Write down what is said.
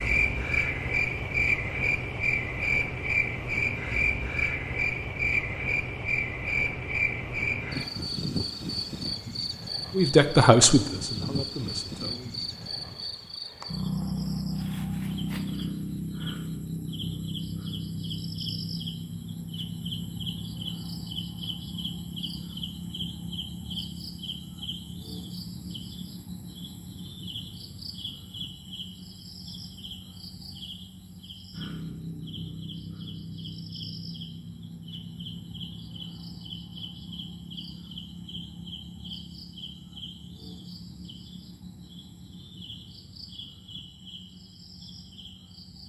We've decked the house with this and hung up the mistletoe.